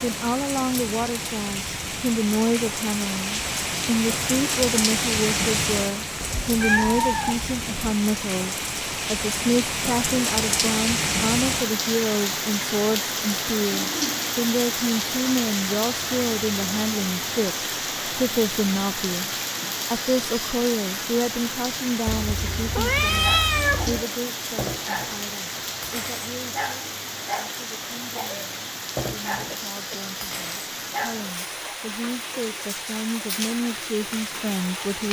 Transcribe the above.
Then all along the waterside came the noise of hammering. In the street where the metal workers were came the noise of beating upon metals, as the smiths fashioned out of bronze armor for the heroes and swords and spears. Then there came 2 men well skilled in the handling of ships, Tiphys and Malchus. At this Okoye, who had been crouching down as the people gave a great shout and cried out, "Is that really true?" After the king died, the knight called down to her, telling the huge fate the sons of many of Jason's friends were to